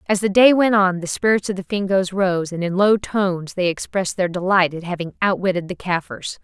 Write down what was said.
As the day went on, the spirits of the Fingos rose, and in low tones they expressed their delight at having outwitted the Kaffirs.